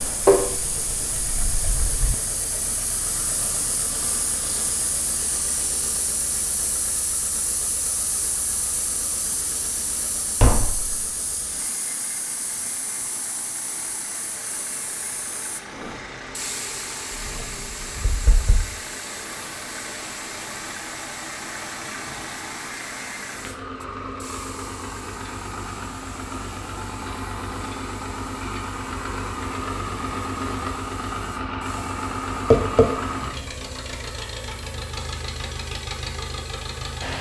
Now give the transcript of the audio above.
(no speech)